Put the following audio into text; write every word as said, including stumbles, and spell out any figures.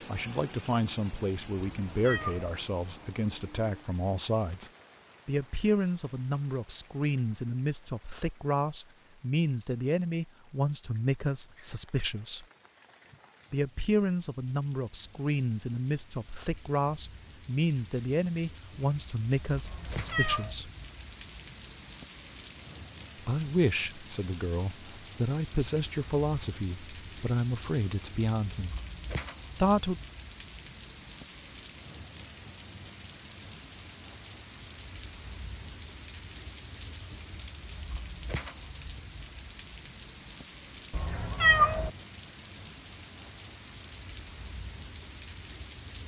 I should like to find some place where we can barricade ourselves against attack from all sides. The appearance of a number of screens in the midst of thick grass means that the enemy wants to make us suspicious. The appearance of a number of screens in the midst of thick grass means that the enemy wants to make us suspicious. I wish, said the girl, that I possessed your philosophy, but I'm afraid it's beyond me. Datu...